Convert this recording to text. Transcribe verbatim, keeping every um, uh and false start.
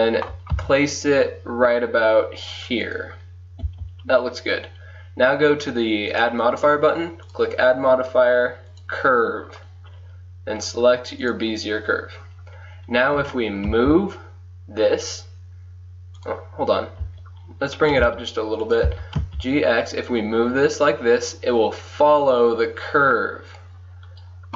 and place it right about here. That looks good. Now go to the Add Modifier button, click Add Modifier, Curve, and select your Bezier curve. Now if we move this, oh, hold on, let's bring it up just a little bit. G X, if we move this like this, it will follow the curve.